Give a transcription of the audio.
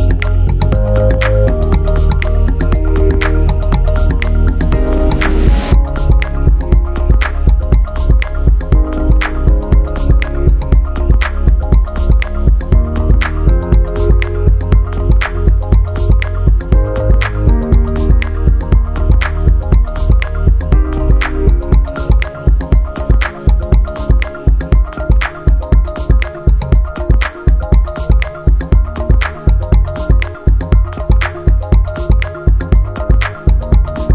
(no speech)